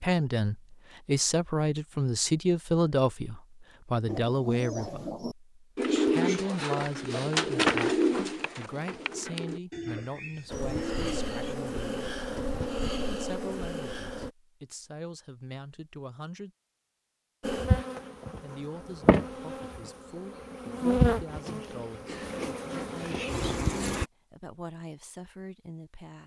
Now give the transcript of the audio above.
Camden is separated from the city of Philadelphia by the Delaware River. Camden lies low and flat, a great sandy, monotonous waste of straggling hills. In several languages, its sails have mounted to 100, and the author's net profit is full $40,000. About what I have suffered in the past.